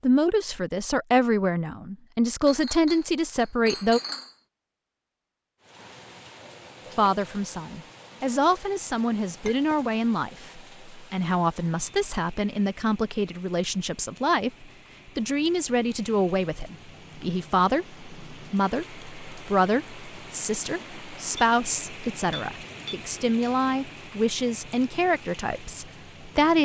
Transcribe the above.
The motives for this are everywhere known and disclose a tendency to separate the father from son, as often as someone has been in our way in life. And how often must this happen in the complicated relationships of life? The dream is ready to do away with him, be he father, mother, brother, sister, spouse, etc. Big stimuli, wishes, and character types. That